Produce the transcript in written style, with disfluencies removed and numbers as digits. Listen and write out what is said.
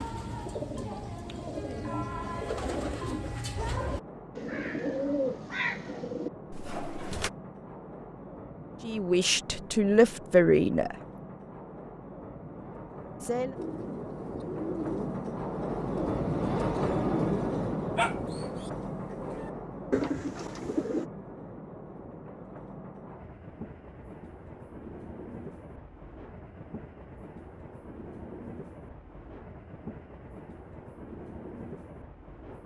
She wished to lift Verena. Sail.